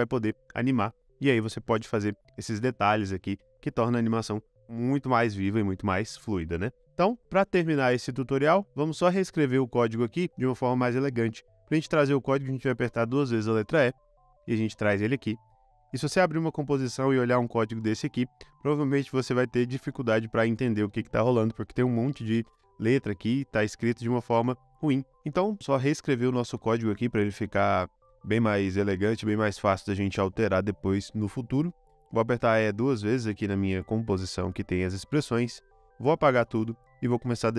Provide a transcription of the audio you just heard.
vai poder animar. E aí você pode fazer esses detalhes aqui que tornam a animação muito mais viva e muito mais fluida, né? Então, para terminar esse tutorial, vamos só reescrever o código aqui de uma forma mais elegante. Para a gente trazer o código, a gente vai apertar 2 vezes a letra E e a gente traz ele aqui. E se você abrir uma composição e olhar um código desse aqui, provavelmente você vai ter dificuldade para entender o que está rolando, porque tem um monte de letra aqui, está escrito de uma forma ruim. Então, só reescrever o nosso código aqui para ele ficar bem mais elegante, bem mais fácil da gente alterar depois no futuro. Vou apertar E 2 vezes aqui na minha composição que tem as expressões, vou apagar tudo e vou começar a